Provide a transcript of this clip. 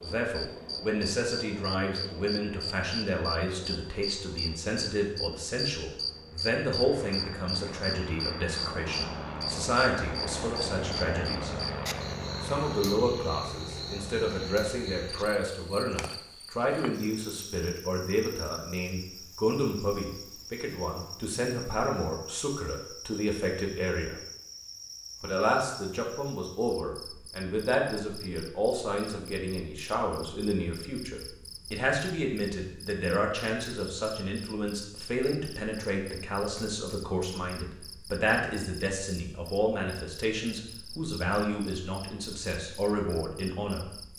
Therefore, when necessity drives women to fashion their lives to the taste of the insensitive or the sensual, then the whole thing becomes a tragedy of desecration. Society is full of such tragedies. Some of the lower classes, instead of addressing their prayers to Varuna, try to induce a spirit or devata named Gondulbhavi, wicked one, to send her paramour, Sukra, to the affected area. But alas, the japam was over, and with that disappeared all signs of getting any showers in the near future. It has to be admitted that there are chances of such an influence failing to penetrate the callousness of the coarse-minded, but that is the destiny of all manifestations whose value is not in success or reward in honor,